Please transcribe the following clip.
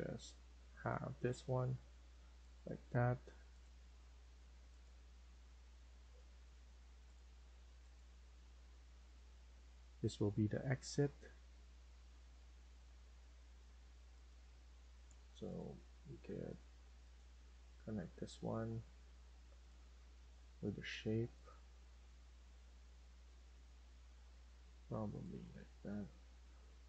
just have this one like that. This will be the exit. So we could connect this one with the shape, probably like that.